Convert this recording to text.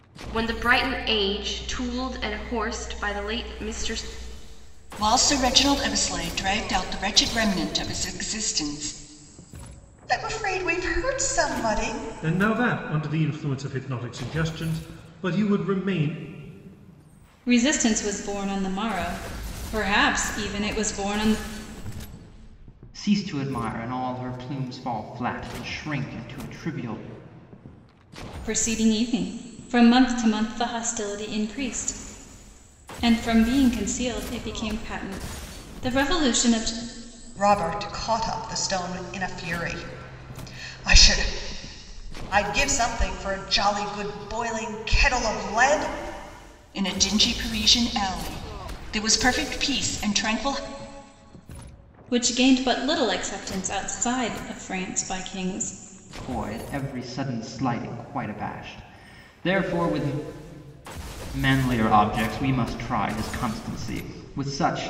When the Brighton age, tooled and horsed by the late Mr. While Sir Reginald Eversley dragged out the wretched remnant of his existence. I'm afraid we've hurt somebody. And now that, under the influence of hypnotic suggestions, but he would remain. Resistance was born on the morrow. Perhaps even it was born on the... Cease to admire, and all her plumes fall flat and shrink into a trivial... Preceding evening. From month to month the hostility increased. And from being concealed, it became patent. The revolution of... Robert caught up the stone in a fury. I'd give something for a jolly good boiling kettle of lead. In a dingy Parisian alley, there was perfect peace and tranquil... which gained but little acceptance outside of France by kings. Coy at every sudden slighting, quite abashed. Therefore, with manlier objects, we must try his constancy. With such,